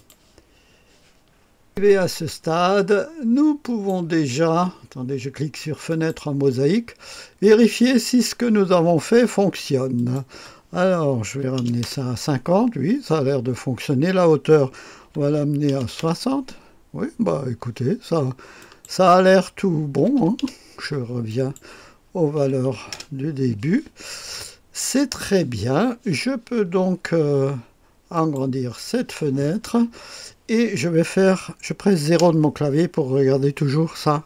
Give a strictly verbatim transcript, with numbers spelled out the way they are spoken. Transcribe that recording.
Et à ce stade, nous pouvons déjà, attendez, je clique sur fenêtre en mosaïque, vérifier si ce que nous avons fait fonctionne. Alors, je vais ramener ça à cinquante, oui, ça a l'air de fonctionner. La hauteur, on va l'amener à soixante. Oui, bah écoutez, ça, ça a l'air tout bon, hein. Je reviens aux valeurs du début. C'est très bien. Je peux donc euh, agrandir cette fenêtre et je vais faire, je presse zéro de mon clavier pour regarder toujours ça